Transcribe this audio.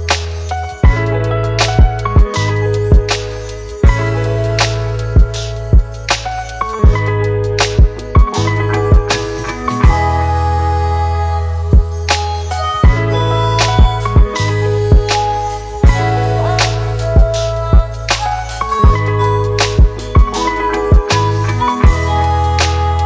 (no speech)